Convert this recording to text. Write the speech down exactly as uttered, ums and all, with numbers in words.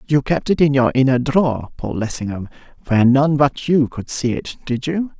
You kept it in your inner drawer, Paul Lessingham, where none but you could see it, did you?